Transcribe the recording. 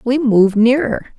we move nearer.